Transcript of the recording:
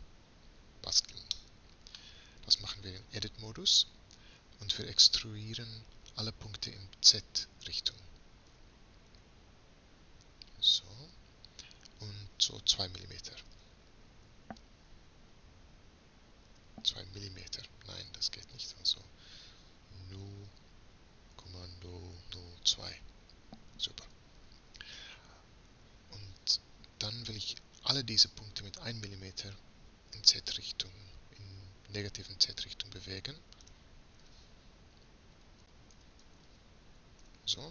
basteln. Das machen wir im Edit-Modus und wir extruieren alle Punkte in Z-Richtung. So, und so 2 mm. 2 mm, nein, das geht nicht, also 0,002. Super. Und dann will ich alle diese Punkte mit 1 mm in Z-Richtung, in negativen Z-Richtung bewegen. So,